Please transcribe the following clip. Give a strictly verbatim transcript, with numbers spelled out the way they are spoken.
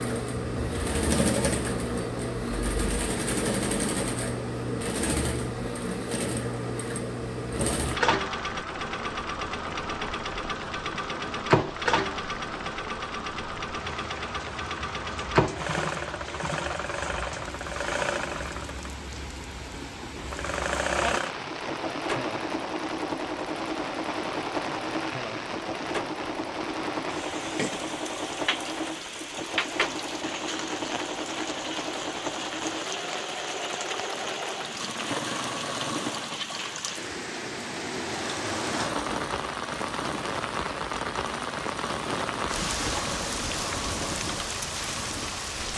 (no speech)